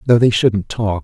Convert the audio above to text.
though they shouldn't talk.